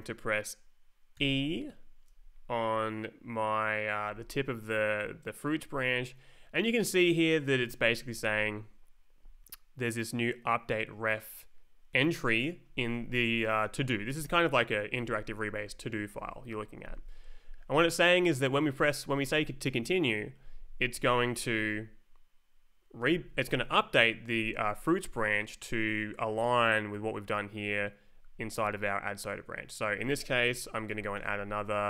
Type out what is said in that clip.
to press E on my the tip of the fruits branch, and you can see here that it's basically saying there's this new update ref entry in the to-do. This is kind of like an interactive rebase to-do file you're looking at. And what it's saying is that when we say to continue, it's going to update the fruits branch to align with what we've done here inside of our add soda branch. So in this case, I'm going to go and add another